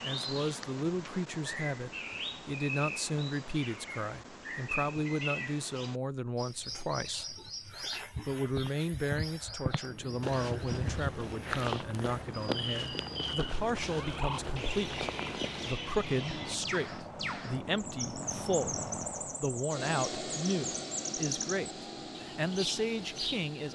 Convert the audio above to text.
As was the little creature's habit, it did not soon repeat its cry, and probably would not do so more than once or twice, but would remain bearing its torture till the morrow, when the trapper would come and knock it on the head. The partial becomes complete, the crooked straight, the empty full, the worn out new, is great, and the sage king is